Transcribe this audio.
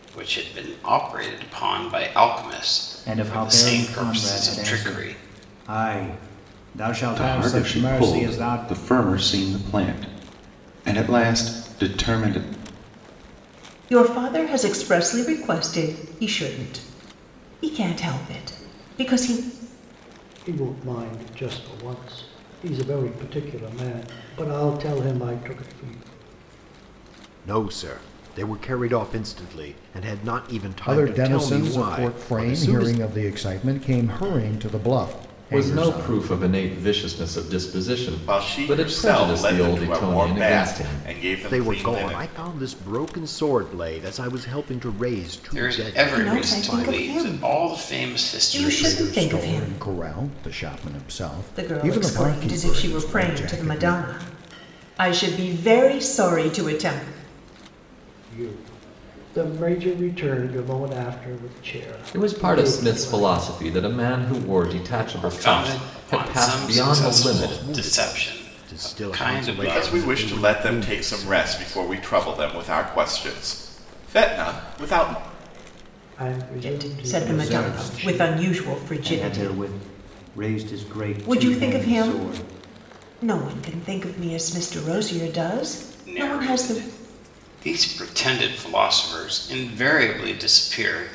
which had been operated upon by alchemists and of for the same purposes of trickery. Aye, thou shalt have such mercy as thou... The firmer seen the plant, and at last determined it. Your father has expressly requested he shouldn't. He can't help it, because he won't mind just for once. He's a very particular man, but I'll tell him I took it from you. No, sir. They were carried off instantly, and had not even time to tell me why. Other denizens of Fort Frayne, hearing of the excitement, came hurrying to the bluff. Was no proof of innate viciousness of disposition, but it prejudiced the old Etonian against him. They were gone. I found this broken sword blade as I was helping to raise 2 dead. There is every reason to believe that all the famous history... You shouldn't think of him. Corral, the shopman himself. The girl exclaimed as if she were praying to the Madonna. I should be very sorry to attempt. The Major returned a moment after with a chair. It was part of Smith's philosophy that a man who wore detachable trunks had passed beyond the limit of deception. Because we wish to let them take some rest before we trouble them with our questions. Fetna, without... said the Madonna, with unusual frigidity. Raised his great Would you think of him? Sword. No one can think of me as Mr. Rosier does. No one has the... These pretended philosophers invariably disappear